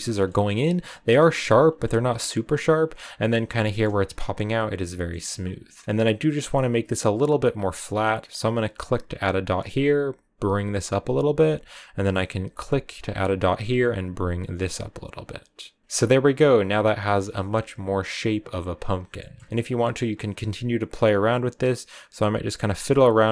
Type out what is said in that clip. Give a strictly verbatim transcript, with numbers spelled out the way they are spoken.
pieces are going in. They are sharp, but they're not super sharp. And then kind of here where it's popping out, it is very smooth. And then I do just want to make this a little bit more flat. So I'm going to click to add a dot here, bring this up a little bit, and then I can click to add a dot here and bring this up a little bit. So there we go, now that has a much more shape of a pumpkin. And if you want to, you can continue to play around with this. So I might just kind of fiddle around